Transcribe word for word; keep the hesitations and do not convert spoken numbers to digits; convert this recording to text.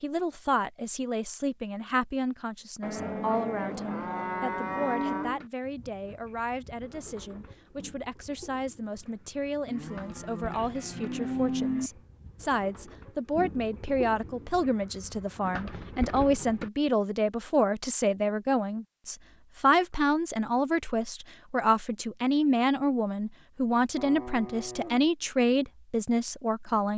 He little thought, as he lay sleeping in happy unconsciousness all around him, that the board had that very day arrived at a decision which would exercise the most material influence over all his future fortunes. Besides, the board made periodical pilgrimages to the farm, and always sent the beadle the day before to say they were going. Five pounds and Oliver Twist were offered to any man or woman who wanted an apprentice to any trade, business, or calling.